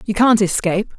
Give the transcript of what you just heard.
You can't escape.